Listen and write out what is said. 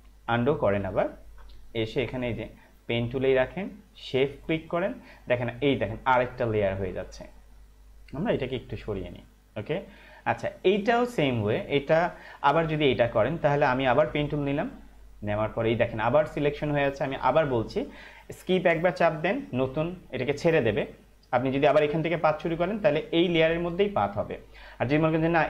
undo করেন আবার এসে এখানে এই যে পেন টুলেই রাখেন শেপ ক্লিক করেন দেখেন এই দেখেন আরেকটা লেয়ার হয়ে যাচ্ছে আমরা এটাকে একটু সরিয়ে নিই ওকে আচ্ছা এইটাও সেম ওয়ে এটা আবার যদি এটা করেন তাহলে আমি আবার পেন টুল নিলাম নেওয়ার পরেই দেখেন আবার সিলেকশন হয়ে যাচ্ছে আমি আবার বলছি স্কিপ একবার চাপ দেন নতুন এটাকে ছেড়ে দেবে আপনি যদি আবার এখান থেকে পাথ শুরু করেন তাহলে এই লেয়ারের মধ্যেই পাথ হবে আর যদি মনে করেন না